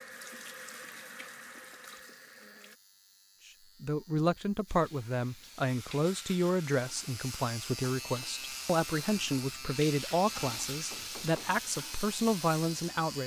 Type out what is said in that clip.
Though reluctant to part with them, I enclose to your address in compliance with your request. Apprehension which pervaded all classes, that acts of personal violence and outrage